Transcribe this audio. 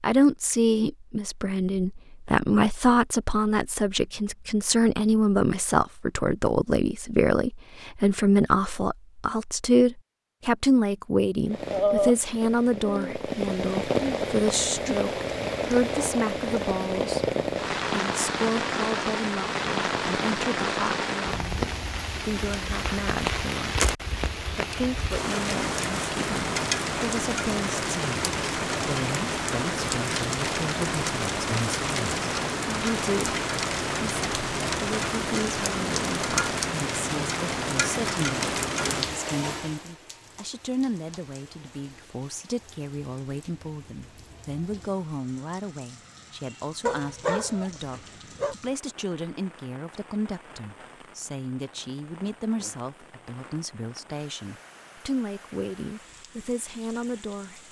I don't see, Miss Brandon, that my thoughts upon that subject can concern anyone but myself, retorted the old lady severely, and from an awful altitude, Captain Lake, waiting, with his hand on the door handle for the stroke, heard the smack of the balls, and the squirrel called by the knocker, and entered the hot room, feeling half mad, the pink Whitney man, give us a clean scene. You do, he said, the look of these certainly. I should turn and lead the way to the big 4-seated carryall waiting for them. Then we'll go home right away. She had also asked Miss Murdoch to place the children in care of the conductor, saying that she would meet them herself at the Hawkinsville station. Captain Lake, waiting, with his hand on the door